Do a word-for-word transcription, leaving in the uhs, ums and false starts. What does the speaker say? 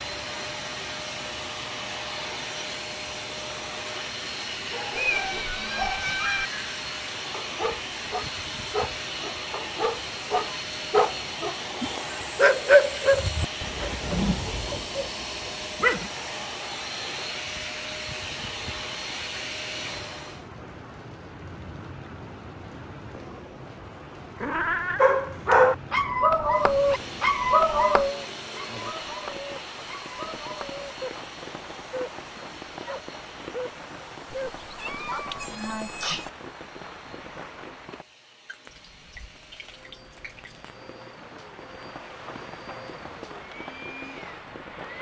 (no speech)